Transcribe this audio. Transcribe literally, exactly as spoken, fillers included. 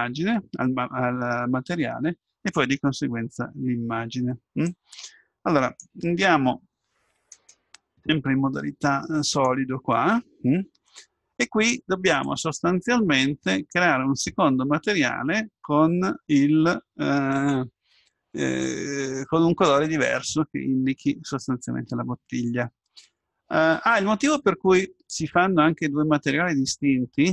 l'immagine al, al materiale e poi di conseguenza l'immagine. Mm? Allora, andiamo sempre in modalità solido qua, mm? e qui dobbiamo sostanzialmente creare un secondo materiale con, il, eh, eh, con un colore diverso che indichi sostanzialmente la bottiglia. Uh, ah, il motivo per cui si fanno anche due materiali distinti